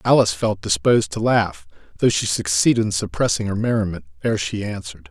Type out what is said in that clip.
Alice felt disposed to laugh, though she succeeded in suppressing her merriment ere she answered.